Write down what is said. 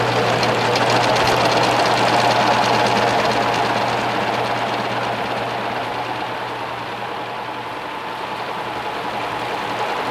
(no speech)